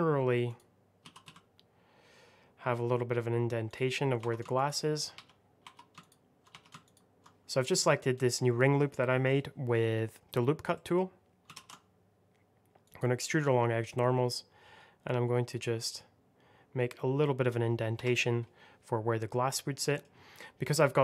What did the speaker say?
generally have a little bit of an indentation of where the glass is. So I've just selected this new ring loop that I made with the loop cut tool. I'm going to extrude along edge normals, and I'm going to just make a little bit of an indentation for where the glass would sit. Because I've got